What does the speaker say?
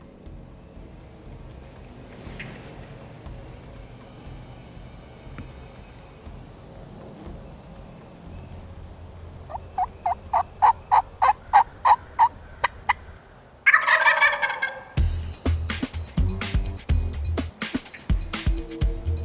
(no speech)